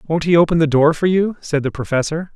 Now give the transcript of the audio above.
"Won't he open the door for you?" said the professor.